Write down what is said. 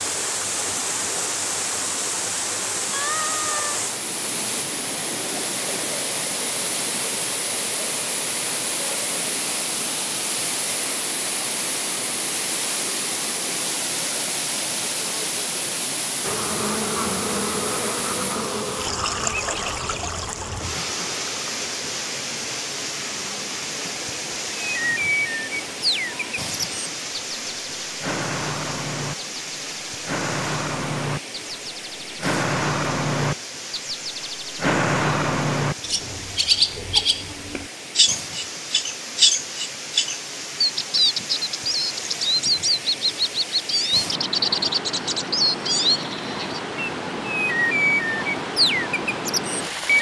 (no speech)